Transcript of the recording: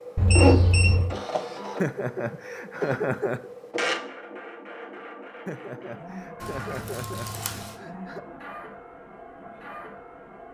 (no speech)